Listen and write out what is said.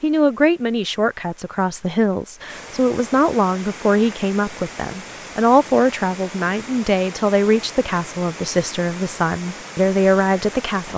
He knew a great many shortcuts across the hills, so it was not long before he came up with them, and all four travelled night and day till they reached the castle of the Sister of the Sun. There they arrived at the castle,